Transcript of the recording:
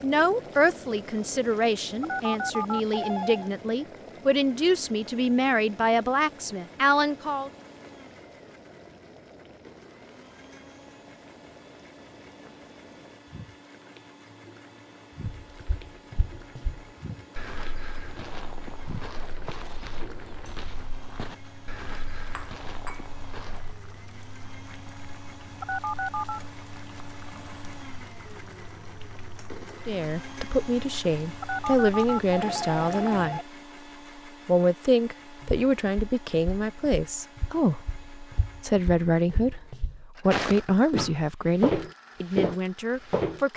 No earthly consideration, answered Neely indignantly, would induce me to be married by a blacksmith. Alan called. Dare to put me to shame by living in grander style than I. One would think that you were trying to be king in my place. Oh, said Red Riding Hood. What great arms you have, Granny. Midwinter, for